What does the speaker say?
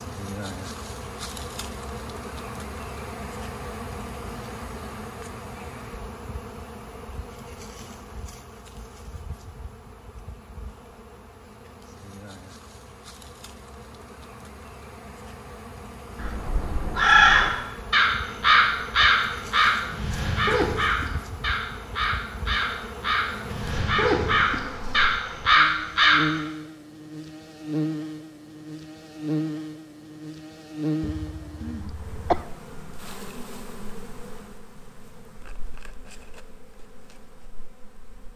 (no speech)